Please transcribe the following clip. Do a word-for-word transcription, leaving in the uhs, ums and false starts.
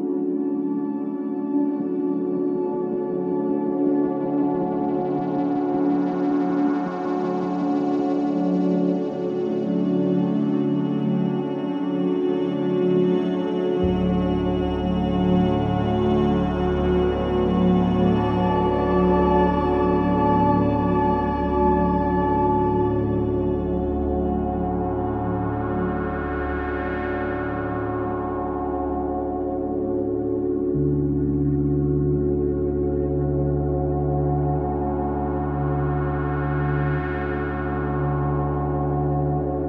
(no speech)